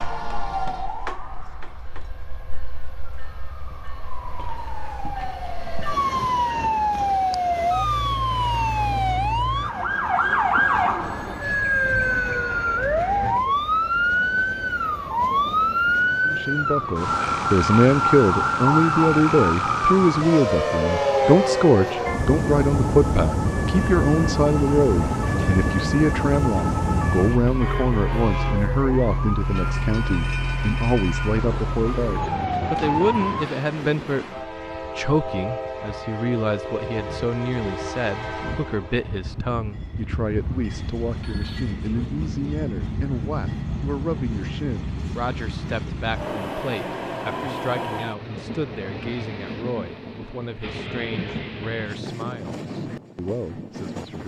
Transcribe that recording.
Shane Buckle, there's a man killed only the other day through his wheel buckling. Don't scorch, don't ride on the footpath, keep your own side of the road, and if you see a tram line, go around the corner at once and hurry off into the next county, and always light up before dark. But they wouldn't if it hadn't been for choking, as he realized what he had so nearly said. Hooker bit his tongue. You try at least to walk your machine in an easy manner, and whack, you are rubbing your shin. Roger stepped back from the plate after striking out and stood there gazing at Roy with one of his strange, rare smiles. Well, says Mr.